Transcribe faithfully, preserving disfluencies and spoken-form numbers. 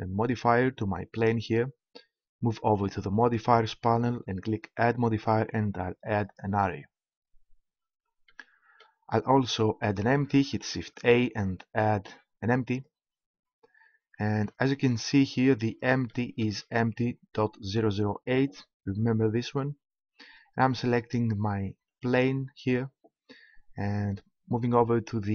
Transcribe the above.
a modifier to my plane here. Move over to the modifiers panel and click add modifier, and I'll add an array. I'll also add an empty, hit shift A and add an empty. And as you can see here, the empty is empty dot zero zero eight. Remember this one. And I'm selecting my plane here and moving over to the